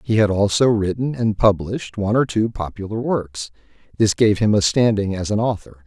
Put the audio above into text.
He had also written and published 1 or 2 popular works. This gave him a standing as an author.